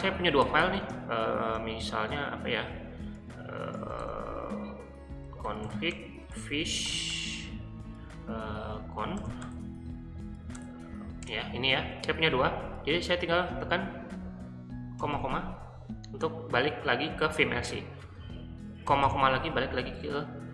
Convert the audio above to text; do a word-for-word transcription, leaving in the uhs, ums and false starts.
saya punya dua file nih, uh, misalnya apa ya, uh, config fish uh, conf ya, ini ya, saya punya dua, jadi saya tinggal tekan koma-koma untuk balik lagi ke vim L C, koma-koma lagi balik lagi ke